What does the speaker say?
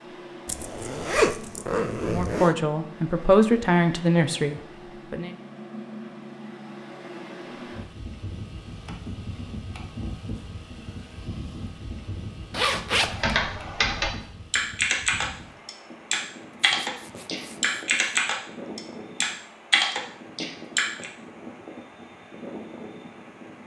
more cordial, and proposed retiring to the nursery, but